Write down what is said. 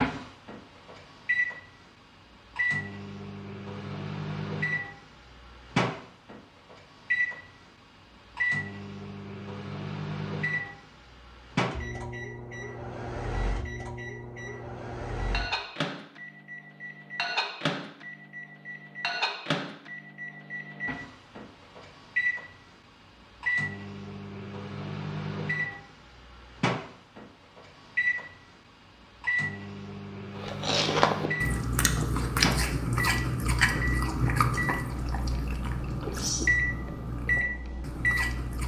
(no speech)